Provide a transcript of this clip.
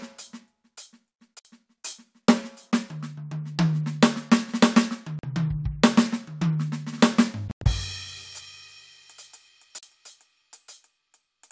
(no speech)